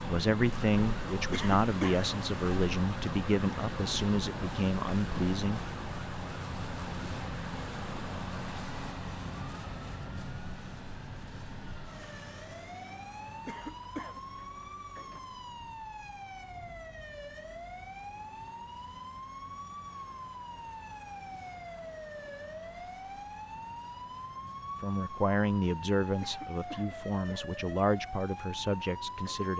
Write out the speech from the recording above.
Was everything which was not of the essence of religion to be given up as soon as it became unpleasing? From requiring the observance of a few forms which a large part of her subjects considered